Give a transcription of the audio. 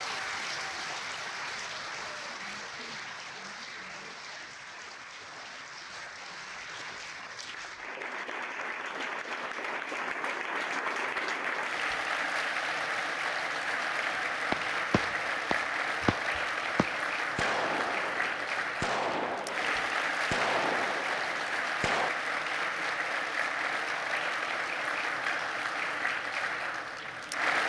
(no speech)